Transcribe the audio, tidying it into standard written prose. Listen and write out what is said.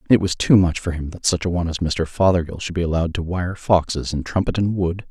It was too much for him that such a one as Mr. Fothergill should be allowed to wire foxes in Trumpeton Wood,